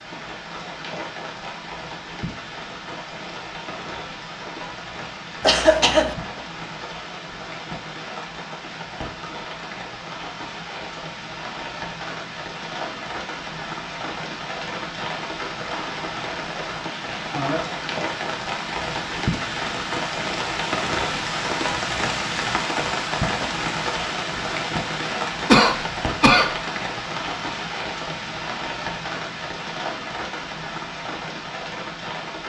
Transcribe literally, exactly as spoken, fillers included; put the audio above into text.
(no speech)